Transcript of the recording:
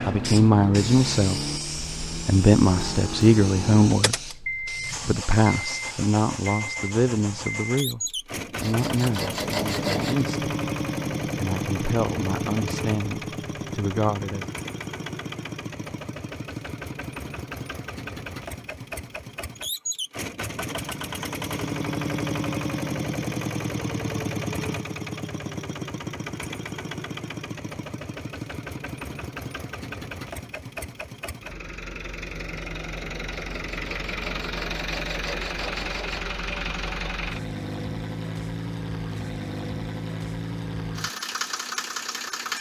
I became my original self and bent my steps eagerly homeward. For the past had not lost the vividness of the real, not now, instant, and I compelled my understanding to regard it as